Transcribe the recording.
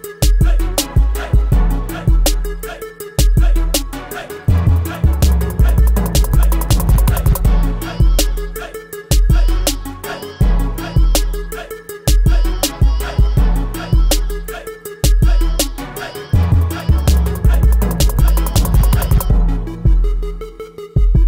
(no speech)